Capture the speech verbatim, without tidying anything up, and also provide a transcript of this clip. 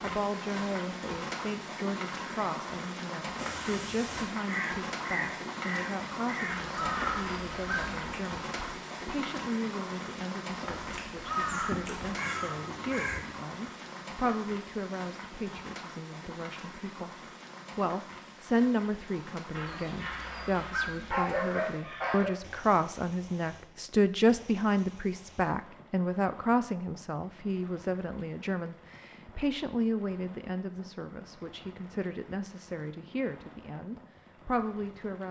About journal with the Saint George's Cross on his neck, stood just behind the priest's back, and without crossing himself, he was a governor in Germany, patiently awaited the end of the service, which he considered it necessary to do at this time, probably to arouse the patriotism of the Russian people. "Well, send number three company again," the officer replied hurriedly. George's cross on his neck stood just behind the priest's back, and without crossing himself, he was evidently a German, patiently awaited the end of the service, which he considered it necessary to hear to the end, probably to arouse